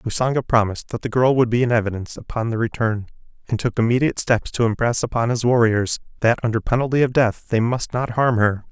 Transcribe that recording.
Usanga promised that the girl would be in evidence upon their return, and took immediate steps to impress upon his warriors that under penalty of death they must not harm her